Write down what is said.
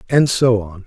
and so on.